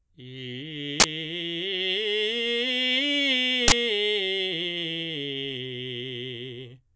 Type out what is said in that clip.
(no speech)